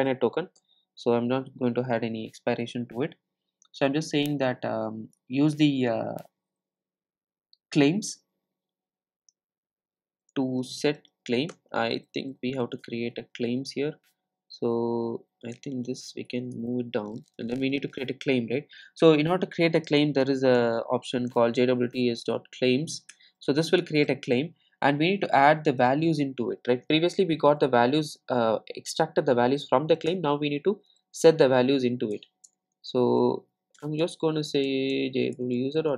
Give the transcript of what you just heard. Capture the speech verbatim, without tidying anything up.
a token, so I'm not going to add any expiration to it. So I'm just saying that um, use the uh, claims to set claim. I think we have to create a claims here, so I think this we can move it down, and then we need to create a claim, right? So in order to create a claim, there is a option called J W T S dot claims. So this will create a claim, and we need to add the values into it, right? Previously we got the values, uh, extracted the values from the claim. Now we need to set the values into it. So I'm just going to say J W user dot